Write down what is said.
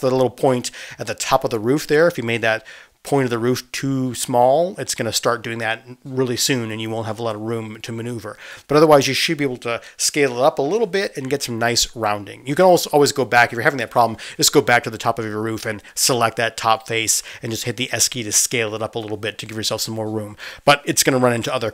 the little point at the top of the roof there. If you made that point of the roof too small, it's going to start doing that really soon and you won't have a lot of room to maneuver. But otherwise you should be able to scale it up a little bit and get some nice rounding. You can also always go back, if you're having that problem, just go back to the top of your roof and select that top face and just hit the S key to scale it up a little bit to give yourself some more room. But it's going to run into other